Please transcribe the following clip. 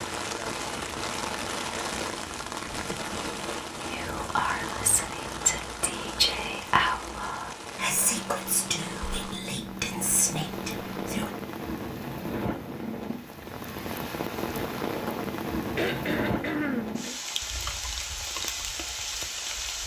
You are listening to DJ Outlaw. As secrets do, it leaked and snaked through.